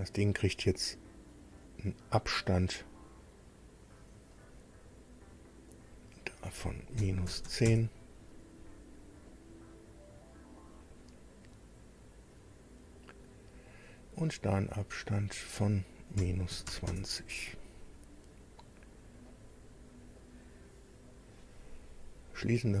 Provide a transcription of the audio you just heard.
Das Ding kriegt jetzt einen Abstand von -10. Und da einen Abstand von -20. Schließen